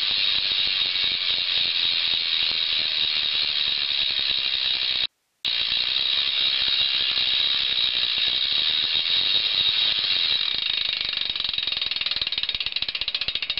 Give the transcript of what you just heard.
(no speech)